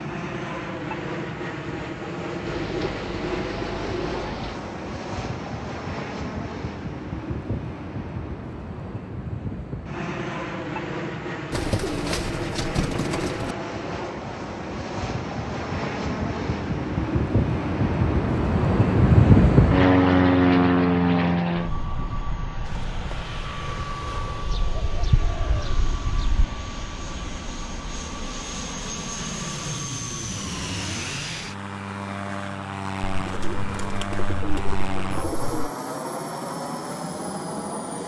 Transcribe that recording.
(no speech)